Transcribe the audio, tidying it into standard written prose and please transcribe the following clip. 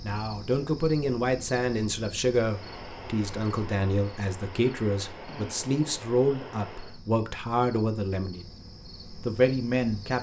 Now, don't go putting in white sand instead of sugar," teased Uncle Daniel, as the caterers, with sleeves rolled up, worked hard over the lemonade. "The very men Capt.